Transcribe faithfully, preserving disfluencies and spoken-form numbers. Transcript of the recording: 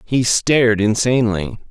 He stared insanely.